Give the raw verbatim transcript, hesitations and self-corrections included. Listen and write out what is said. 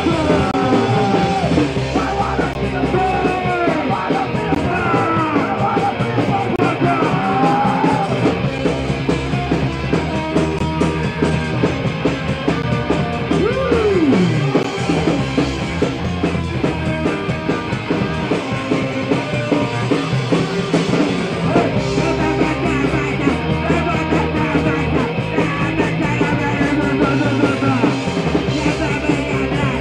(no speech)